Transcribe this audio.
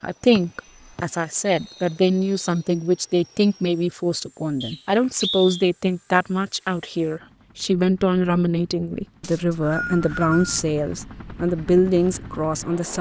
I think, as I said, that they knew something which they think may be forced upon them. I don't suppose they think that much out here, she went on ruminatingly. The river and the brown sails and the buildings across on the